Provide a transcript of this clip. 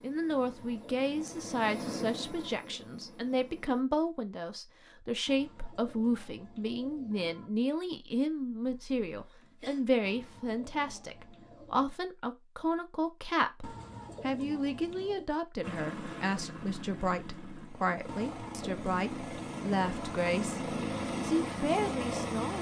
In the north, we gaze aside to such projections, and they become bow windows, the shape of roofing being then nearly immaterial and very fantastic, often a conical cap. "Have you legally adopted her?" asked Mr. Bright quietly. Mr. Bright laughed Grace. "Sie fairly snarled.